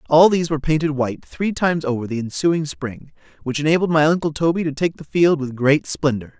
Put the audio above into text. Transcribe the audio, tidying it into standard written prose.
All these were painted white 3 times over the ensuing spring, which enabled my Uncle Toby to take the field with great splendor.